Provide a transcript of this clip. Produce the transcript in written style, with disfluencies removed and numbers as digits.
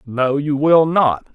No, you will not.